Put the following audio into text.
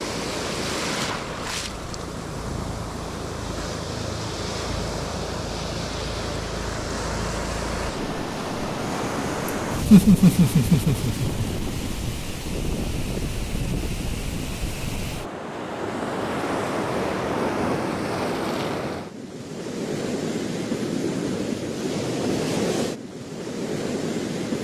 (no speech)